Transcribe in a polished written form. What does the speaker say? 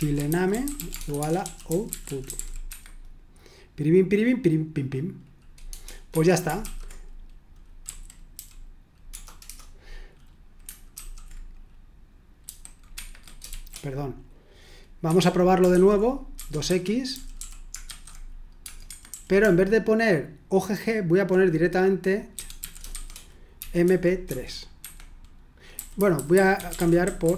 Milename igual a output. Piribim, piribim, piribim, pim, pim. Pues ya está. Perdón. Vamos a probarlo de nuevo. 2x. Pero en vez de poner OGG, voy a poner directamente MP3. Bueno, voy a cambiar por